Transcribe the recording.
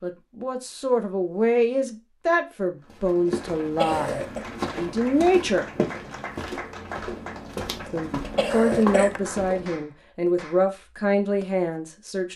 But what sort of a way is that for bones to lie? Into nature. Then Dorothy knelt beside him, and with rough, kindly hands searched